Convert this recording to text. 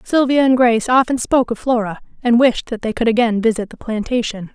Sylvia and Grace often spoke of Flora, and wished that they could again visit the plantation.